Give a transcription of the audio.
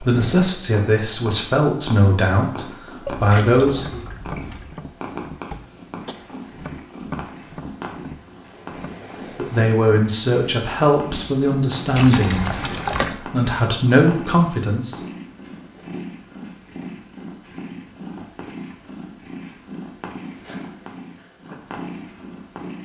The necessity of this was felt, no doubt, by those that they were in search of helps for the understanding, and had no confidence